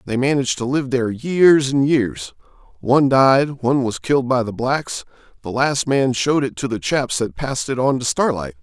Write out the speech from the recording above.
They managed to live there years and years. One died, one was killed by the blacks. The last man showed it to the chaps that passed it on to Starlight.